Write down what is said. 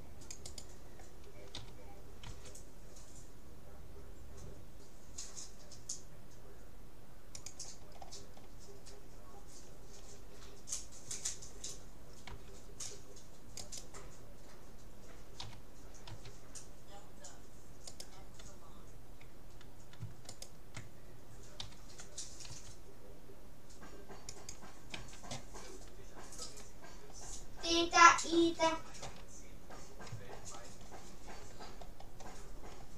Ida.